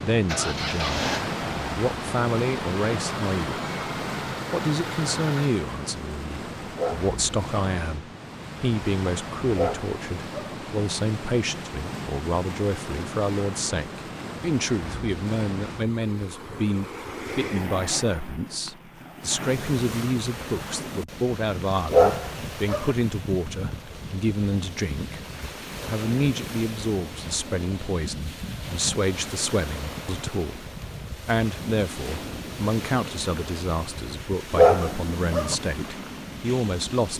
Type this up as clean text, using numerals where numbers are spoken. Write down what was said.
Then said John, "What family or race are you?" "What does it concern you?" answered he. "What stock I am?" He, being most cruelly tortured, all the same patiently, or rather joyfully, for our Lord's sake. "In truth, we have known that when men have been bitten by serpents, the scrapings of leaves of books that were brought out of Ireland, being put into water and given them to drink, have immediately absorbed the spreading poison and assuaged the swelling at all. And, therefore, among countless other disasters brought by him upon the Roman state, he almost lost